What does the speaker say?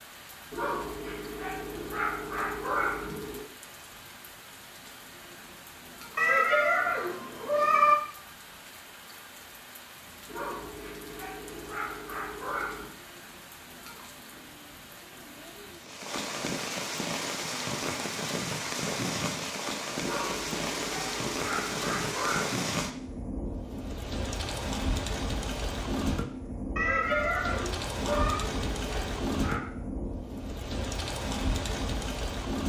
(no speech)